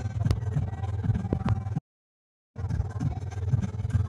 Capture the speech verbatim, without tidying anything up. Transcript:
(no speech)